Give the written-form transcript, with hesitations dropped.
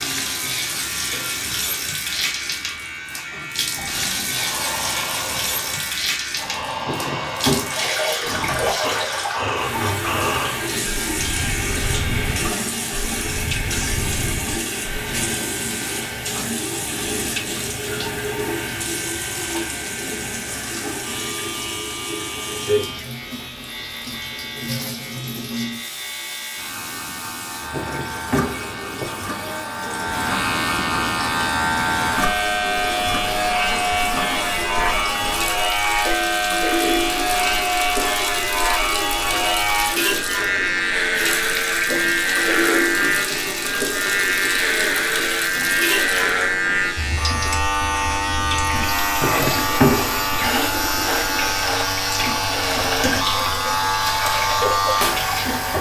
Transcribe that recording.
(no speech)